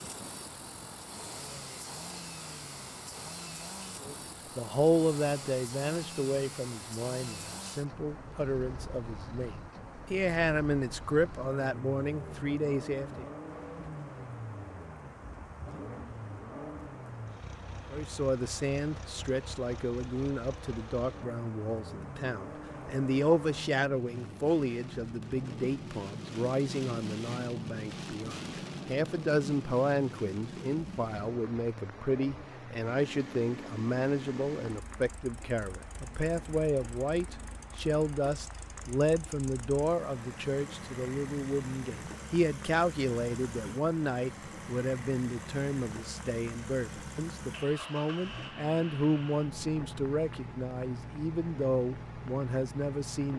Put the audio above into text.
The whole of that day vanished away from his mind in the simple utterance of his name. Fear had him in its grip on that morning, 3 days after. I saw the sand stretched like a lagoon up to the dark brown walls of the town, and the overshadowing foliage of the big date palms rising on the Nile bank beyond. Half a dozen palanquins in file would make a pretty, and I should think, a manageable and effective caravan. A pathway of white shell dust led from the door of the church to the little wooden gate. He had calculated that one night would have been the term of his stay in Berber. Since the first moment, and whom one seems to recognize even though one has never seen